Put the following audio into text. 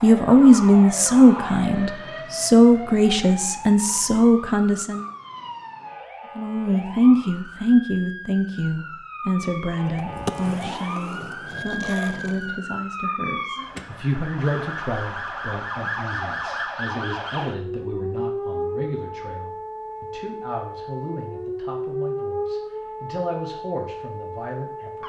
You have always been so kind, so gracious, and so condescending. I can only thank you, thank you, thank you, answered Brandon, almost shyly, not daring to lift his eyes to hers. A few hundred yards of travel brought uneasiness, as it was evident that we were not on the regular trail. 2 hours hallooing at the top of my voice, until I was hoarse from the violent effort.